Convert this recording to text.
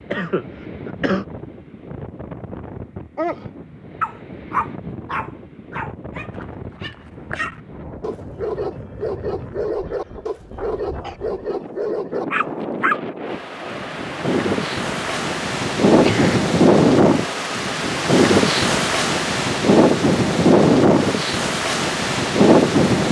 (no speech)